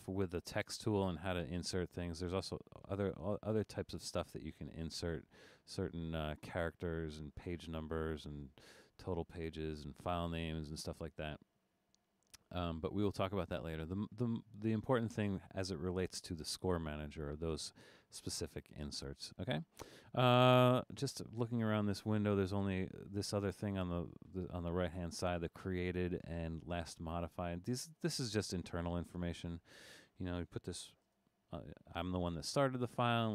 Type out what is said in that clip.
with the text tool and how to insert things. There's also other types of stuff that you can insert, certain characters and page numbers and total pages and file names and stuff like that. But we will talk about that later. The important thing as it relates to the score manager are those specific inserts. Okay, just looking around this window, there's only this other thing on the right hand side, the created and last modified. This is just internal information. You know, you put this. I'm the one that started the file.